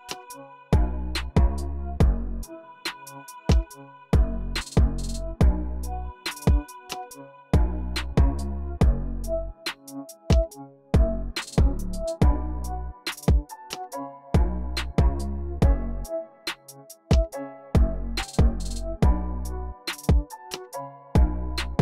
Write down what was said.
(no speech)